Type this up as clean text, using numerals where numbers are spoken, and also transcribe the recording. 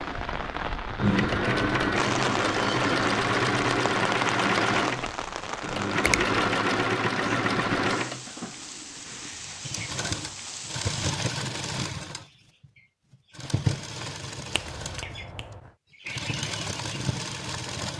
(no speech)